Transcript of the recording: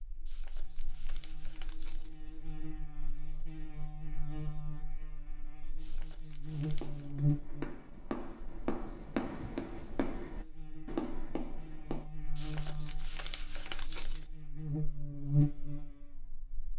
(no speech)